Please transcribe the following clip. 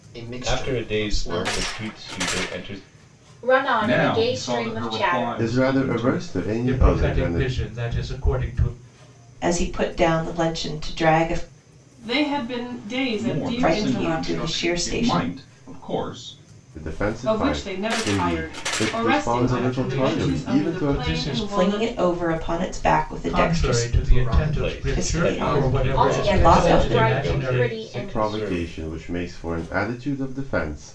A mixture. After a day's work, the tweets user enters. Run on in a gay stream of chatter. Is rather averse to any other vision that is according to. As he put down the luncheon to drag a. They had been days of deep interruption to the shear station. Might, of course. The defensive of which they never tired, or rested even to a flinging it over upon its back with a dexterous piscate on. Altogether, so bright and pretty and provocation which makes for an attitude of defense.